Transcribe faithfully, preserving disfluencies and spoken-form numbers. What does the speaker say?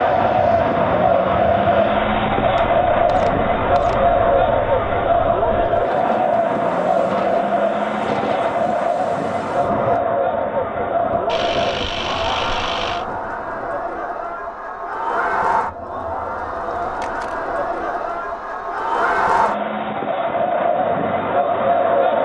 (no speech)